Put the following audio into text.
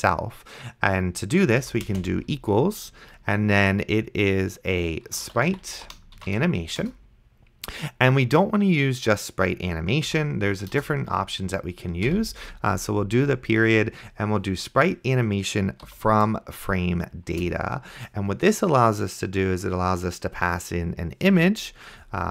itself. And to do this, we can do equals, and then it is a sprite animation. And we don't want to use just sprite animation. There's different options that we can use. So we'll do the period and we'll do sprite animation from frame data. And what this allows us to do is it allows us to pass in an image.